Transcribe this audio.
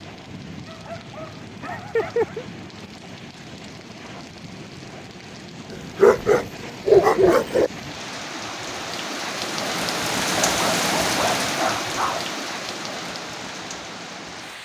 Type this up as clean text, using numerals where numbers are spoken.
(no speech)